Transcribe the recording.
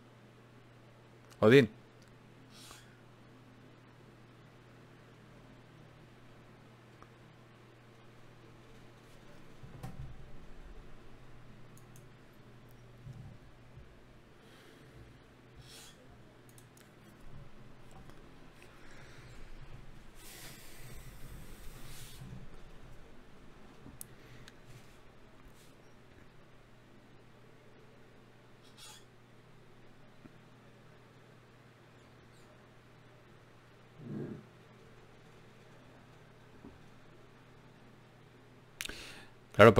Odín. Claro,